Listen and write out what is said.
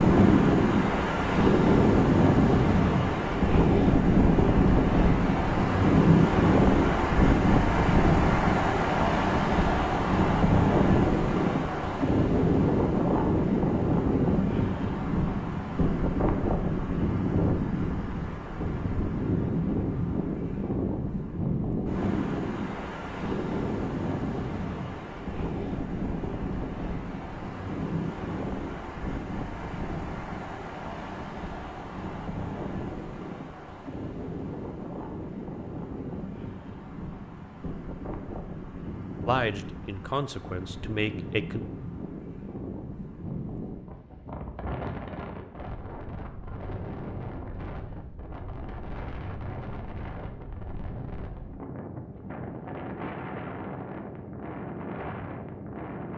Obliged in consequence to make a